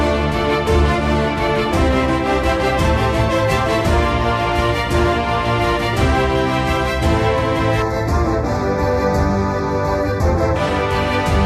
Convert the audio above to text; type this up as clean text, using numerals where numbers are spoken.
(no speech)